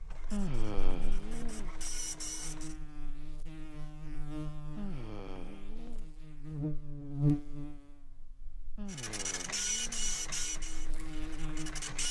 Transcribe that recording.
(no speech)